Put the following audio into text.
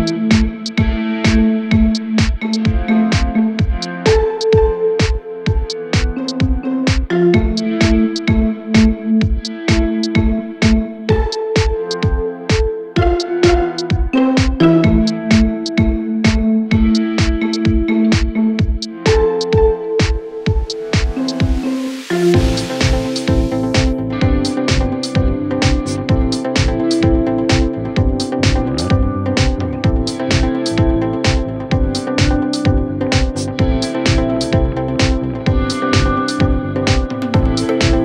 (no speech)